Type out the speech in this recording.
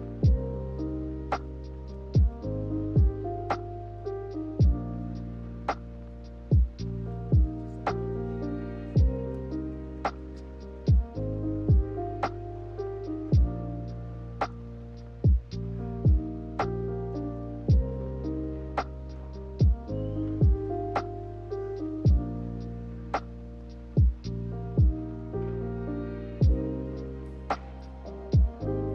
(no speech)